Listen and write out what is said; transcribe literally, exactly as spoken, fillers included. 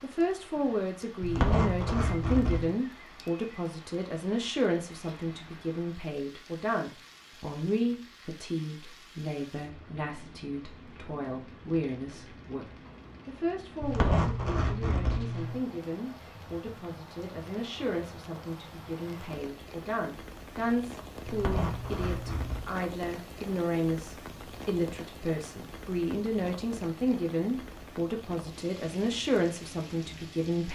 The first four words agree in denoting something given or deposited as an assurance of something to be given, paid, or done. Ennui, fatigue, labour, lassitude, toil, weariness, work. The first four words agree in denoting something given or deposited as an assurance of something to be given, paid, or done. Dunce, fool, idiot, idler, ignoramus, illiterate person. Agree in denoting something given or deposited as an assurance of something to be given,